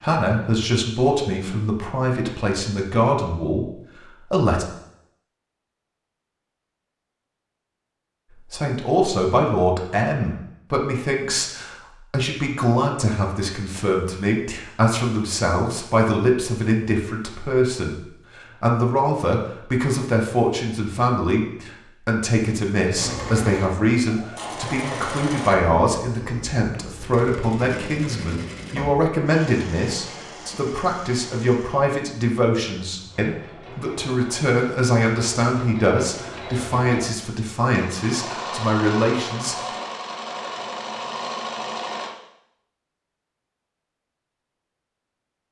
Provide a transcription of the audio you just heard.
Hannah has just brought me from the private place in the garden wall a letter signed also by Lord M. But methinks I should be glad to have this confirmed to me, as from themselves, by the lips of an indifferent person, and the rather because of their fortunes and family, and take it amiss, as they have reason, to be included by ours in the contempt thrown upon their kinsman. You are recommended, miss, to the practice of your private devotions, but to return, as I understand he does, defiances for defiances to my relations,